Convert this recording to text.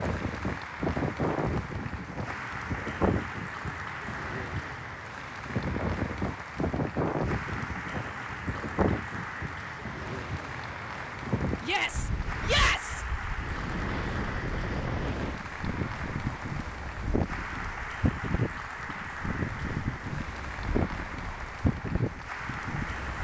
Yes! Yes!